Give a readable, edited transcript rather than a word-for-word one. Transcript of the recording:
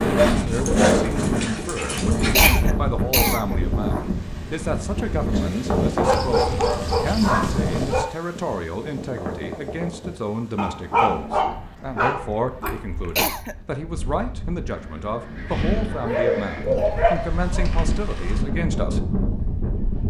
Westminster was conferred by the whole family of man is that such a government as is proposed can maintain its territorial integrity against its own domestic foes. And therefore, he concluded that he was right in the judgment of the whole family of man in commencing hostilities against us.